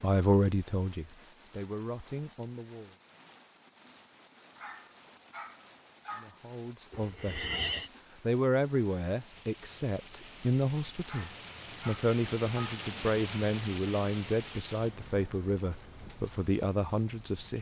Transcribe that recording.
I have already told you. They were rotting on the wall, in the holds of vessels. They were everywhere except in the hospital. Not only for the hundreds of brave men who were lying dead beside the fatal river, but for the other hundreds of sick